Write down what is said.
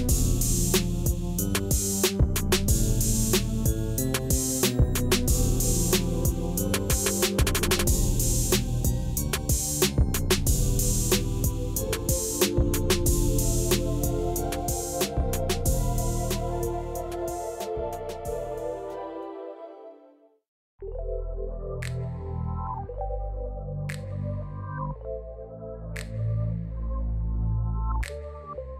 (no speech)